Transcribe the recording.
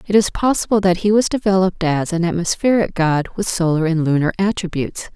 It is possible that he was developed as an atmospheric god with solar and lunar attributes.